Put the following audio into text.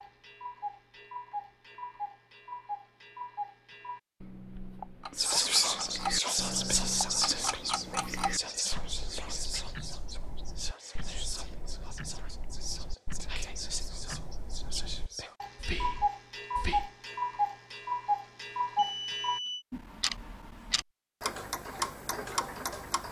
(no speech)